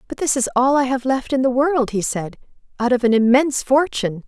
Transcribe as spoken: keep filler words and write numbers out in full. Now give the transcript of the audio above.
"But this is all I have left in the world," he said, "out of an immense fortune."